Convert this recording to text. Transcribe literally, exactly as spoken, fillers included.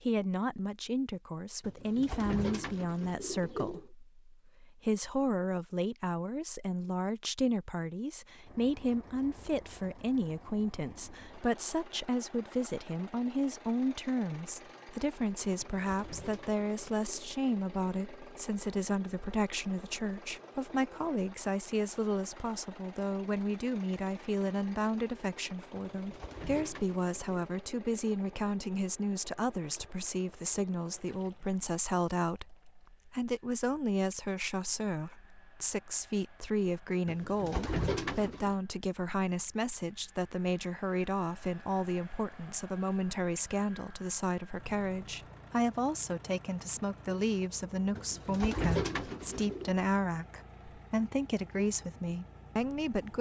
He had not much intercourse with any families beyond that circle. His horror of late hours and large dinner parties made him unfit for any acquaintance but such as would visit him on his own terms. The difference is perhaps that there is less shame about it, since it is under the protection of the Church. Of my colleagues I see as little as possible, though when we do meet I feel an unbounded affection for them. Garesby was, however, too busy in recounting his news to others to perceive the signals the old princess held out, and it was only as her chasseur, six feet three of green and gold, bent down to give her Highness message that the Major hurried off in all the importance of a momentary scandal to the side of her carriage. I have also taken to smoke the leaves of the nux vomica, steeped in arrack, and think it agrees with me. Hang me, but good